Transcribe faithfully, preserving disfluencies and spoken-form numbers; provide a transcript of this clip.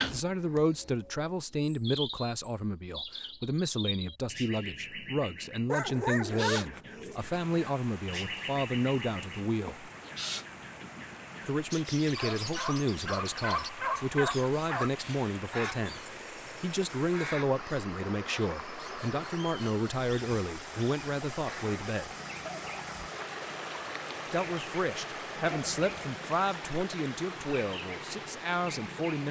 At the side of the road stood a travel-stained middle-class automobile, with a miscellany of dusty luggage, rugs, and luncheon things therein. A family automobile with father no doubt at the wheel. To Richmond communicated hopeful news about his car, which was to arrive the next morning before ten. He'd just ring the fellow up presently to make sure, and Doctor Martineau retired early and went rather thoughtfully to bed. Felt refreshed, having slept from five twenty until twelve, or six hours and forty minutes.